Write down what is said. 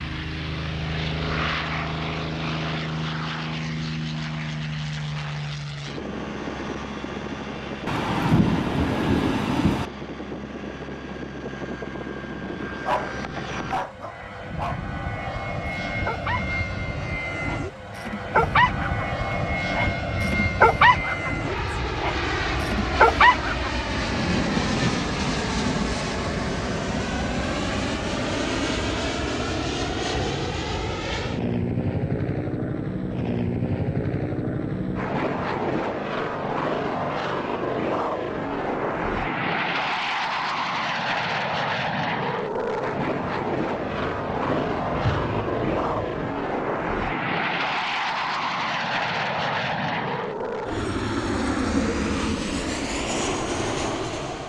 (no speech)